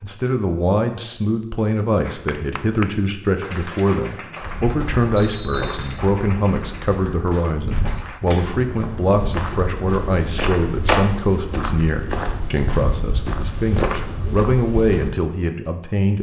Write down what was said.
Instead of the wide, smooth plain of ice that had hitherto stretched before them, overturned icebergs and broken hummocks covered the horizon, while the frequent blocks of freshwater ice showed that some coast was near. Process with his fingers, rubbing away until he had obtained